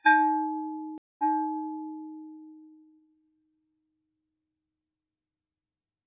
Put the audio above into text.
(no speech)